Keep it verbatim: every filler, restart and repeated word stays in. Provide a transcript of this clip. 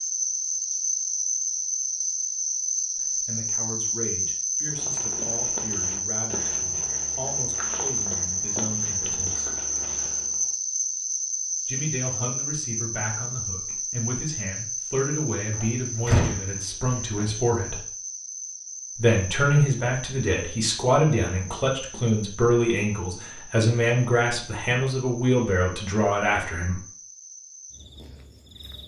And the coward's rage, fiercest of all fury, ravaged him, almost closing him with his own impotence. Jimmie Dale hung the receiver back on the hook, and with his hand flirted away a bead of moisture that had sprung to his forehead. Then, turning his back to the dead, he squatted down and clutched Clune's burly ankles as a man grasped the handles of a wheelbarrow to draw it after him.